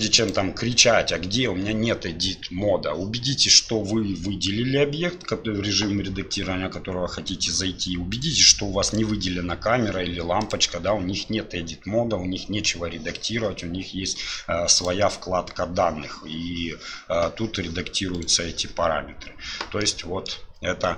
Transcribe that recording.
чем там кричать, а где у меня нет edit мода. Убедитесь, что вы выделили объект в режим редактирования, которого хотите зайти. Убедитесь, что у вас не выделена камера или лампочка, да, у них нет edit мода, у них нечего редактировать, у них есть своя вкладка данных, и тут редактируются эти параметры. То есть вот это